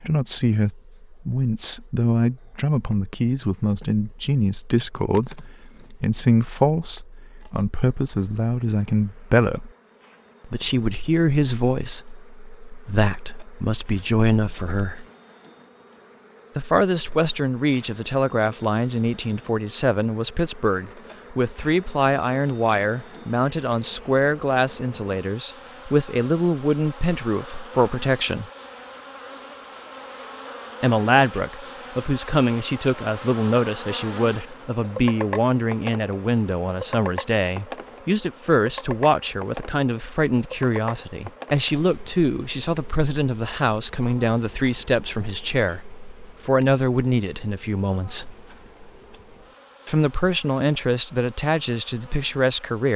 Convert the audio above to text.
I do not see her wince, though I drum upon the keys with most ingenious discords, and sing false on purpose as loud as I can bellow. But she would hear his voice. That must be joy enough for her. The farthest western reach of the telegraph lines in 1847 was Pittsburgh, with 3-ply iron wire mounted on square glass insulators, with a little wooden pent roof for protection. Emma Ladbruk, of whose coming she took as little notice as she would of a bee wandering in at a window on a summer's day, used at first to watch her with a kind of frightened curiosity. As she looked, too, she saw the president of the House coming down the 3 steps from his chair, for another would need it in a few moments. From the personal interest that attaches to the picturesque career